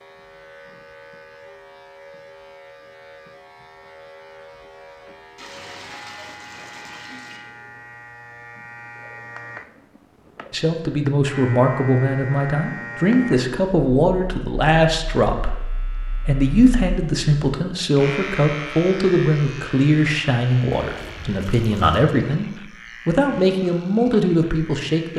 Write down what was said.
To be the most remarkable man of my time, drink this cup of water to the last drop. And the youth handed the simpleton a silver cup full to the brim of clear, shining water, an opinion on everything, without making a multitude of people shake